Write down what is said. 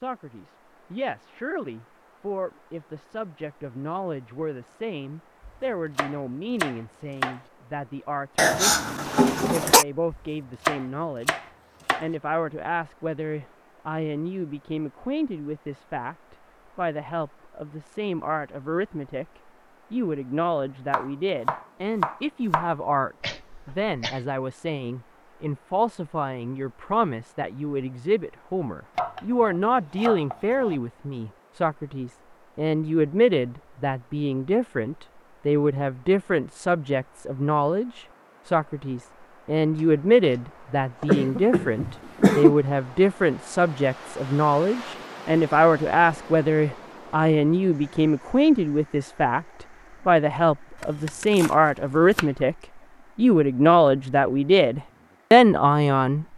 Socrates: Yes, surely, for if the subject of knowledge were the same, there would be no meaning in saying that the arts were different, if they both gave the same knowledge. And if I were to ask whether I and you became acquainted with this fact by the help of the same art of arithmetic, you would acknowledge that we did. And if you have art, then, as I was saying, in falsifying your promise that you would exhibit Homer, you are not dealing fairly with me. Socrates: And you admitted that being different, they would have different subjects of knowledge? Socrates: And you admitted that being different, they would have different subjects of knowledge? And if I were to ask whether I and you became acquainted with this fact by the help of the same art of arithmetic, you would acknowledge that we did. Then Ion